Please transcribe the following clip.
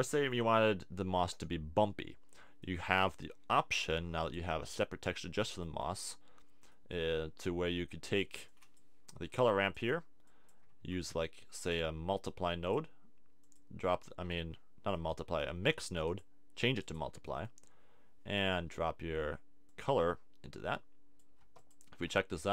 say you wanted the moss to be bumpy. You have the option, now that you have a separate texture just for the moss, to where you could take the color ramp here, use like say a multiply node, a mix node, change it to multiply, and drop your color into that. If we check this out,